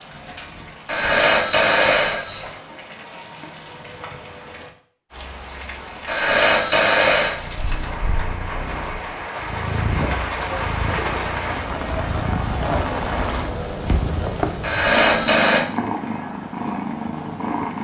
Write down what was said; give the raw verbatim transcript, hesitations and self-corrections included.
(no speech)